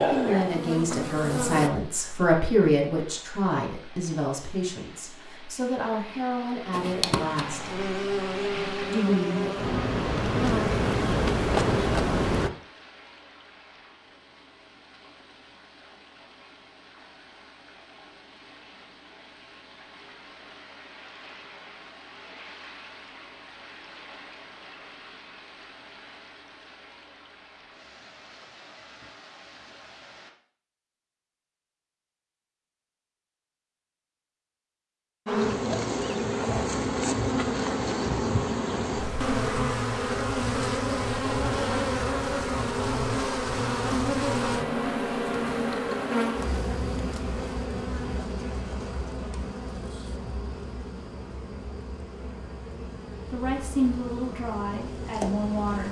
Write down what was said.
He then gazed at her in silence for a period which tried Isabel's patience, so that our heroine added at last, "Do we?" The rice seemed a little dry. Add more water.